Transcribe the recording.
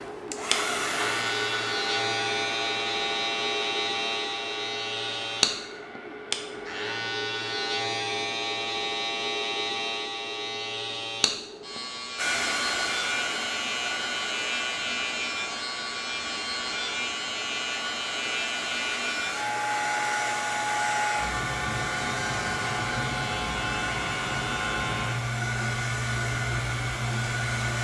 (no speech)